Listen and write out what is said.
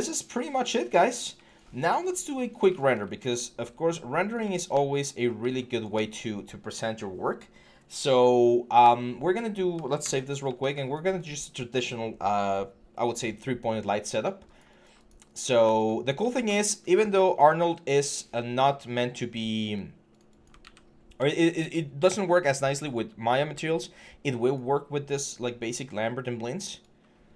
this is pretty much it, guys. Now let's do a quick render, because of course rendering is always a really good way to present your work. So we're gonna do, let's save this real quick, and we're gonna use a traditional I would say 3-pointed light setup. So the cool thing is, even though Arnold is not meant to be, or it doesn't work as nicely with Maya materials, it will work with this like basic Lambert and Blins.